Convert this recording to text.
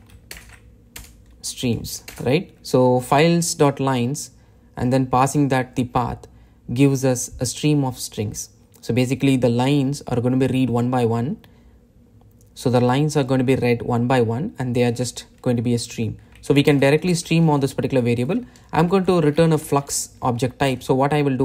streams, right? So files.lines and then passing that the path gives us a stream of strings. So basically the lines are going to be read one by one. So the lines are going to be read one by one and they are just going to be a stream. So we can directly stream on this particular variable. I'm going to return a flux object type. So what I will do